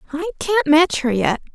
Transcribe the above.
I can't match her yet.